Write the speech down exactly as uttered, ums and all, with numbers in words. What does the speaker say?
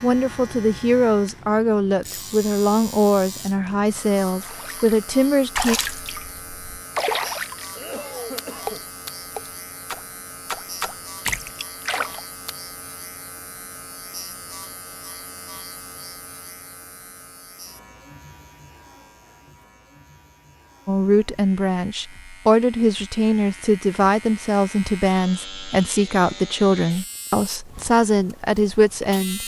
Wonderful to the heroes Argo looked, with her long oars and her high sails, with her timbers peaked. Root and branch, ordered his retainers to divide themselves into bands and seek out the children. Sazin, at his wits' end,